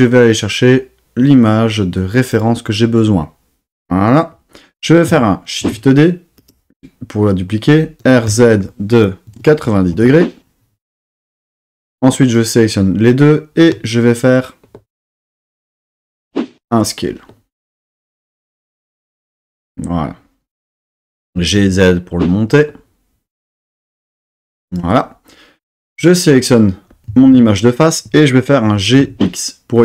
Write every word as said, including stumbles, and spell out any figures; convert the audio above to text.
je vais aller chercher l'image de référence que j'ai besoin. Voilà. Je vais faire un Shift D pour la dupliquer, R Z de quatre-vingt-dix degrés. Ensuite, je sélectionne les deux et je vais faire un scale. Voilà. G Z pour le monter. Voilà. Je sélectionne mon image de face et je vais faire un G X pour